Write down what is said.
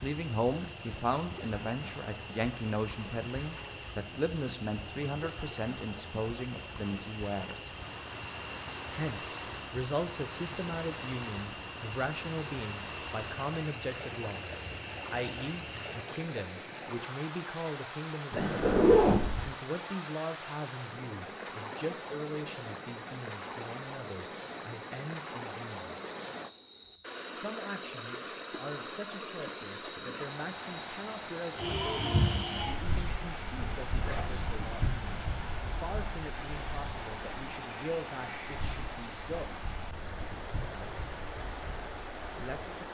Leaving home, he found an adventure at Yankee Notion Peddling that glibness meant 300% in disposing of flimsy wares. Hence, results a systematic union of rational being by common objective laws, i.e., a kingdom, which may be called a kingdom of ends, since what these laws have in view is just the relation of these beings to one another as ends and means. Some actions are of such a character that their maxim cannot without even conceived as universal law. Far from it being possible that we should will that it should be so.